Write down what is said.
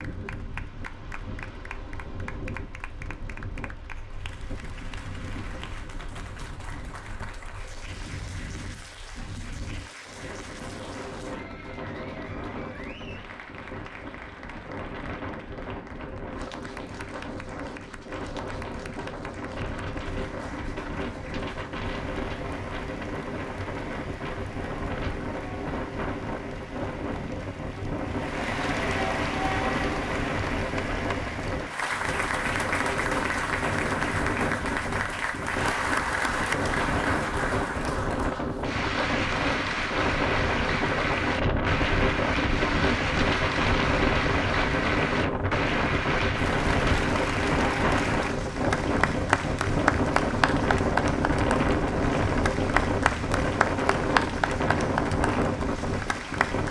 (no speech)